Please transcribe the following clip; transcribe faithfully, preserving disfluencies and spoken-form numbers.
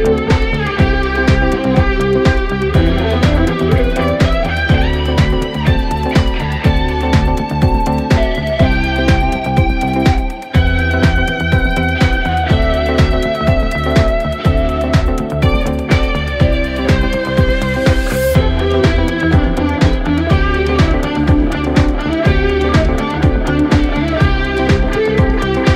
(no speech)